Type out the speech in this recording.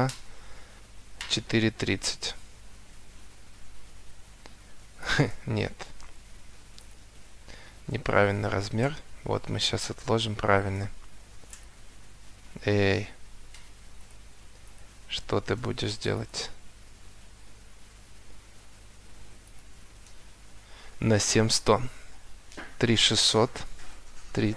4:30. Нет. Неправильный размер. Вот мы сейчас отложим правильный. Эй. Что ты будешь делать? На 700. 3600. 3